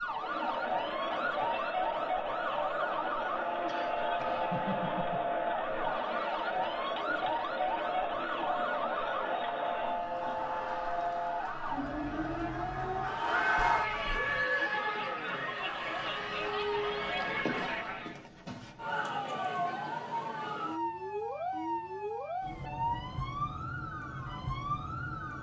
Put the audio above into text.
(no speech)